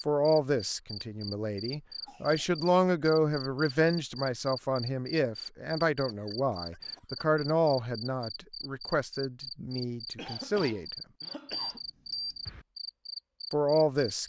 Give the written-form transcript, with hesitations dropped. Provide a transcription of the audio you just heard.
For all this, continued Milady, I should long ago have revenged myself on him if, and I don't know why, the Cardinal had not requested me to conciliate him. For all this,